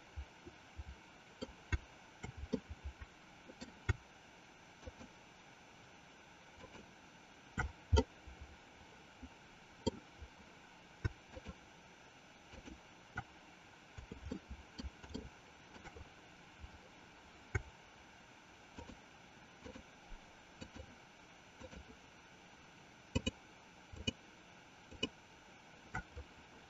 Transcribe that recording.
(no speech)